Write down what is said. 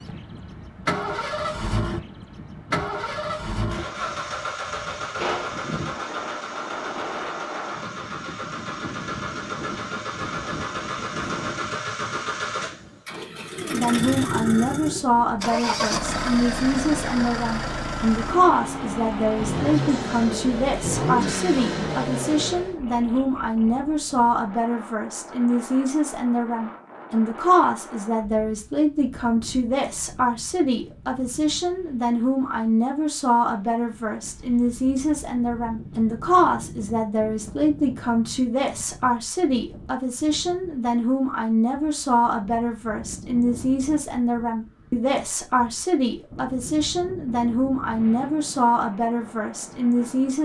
Than whom I never saw a better place, and refuses another. And the cause is that there is lately come to this, our city, a physician than whom I never saw a better first, in diseases and their rank. And the cause is that there is lately come to this, our city, a physician than whom I never saw a better first, in diseases and their rank. And the cause is that there is lately come to this, our city, a physician than whom I never saw a better first, in diseases and their rank. This, our city, a physician than whom I never saw a better first, in diseases